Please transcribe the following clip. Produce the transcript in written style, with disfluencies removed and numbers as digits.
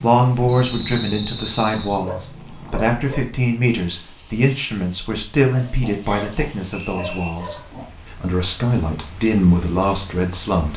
Long bores were driven into the side walls, but after 15 meters, the instruments were still impeded by the thickness of those walls. Under a skylight dim with a last red slant,